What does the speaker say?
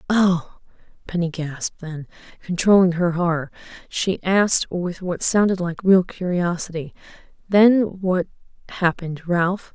"Oh," Penny gasped then, controlling her horror. She asked with what sounded like real curiosity, "Then what happened, Ralph?"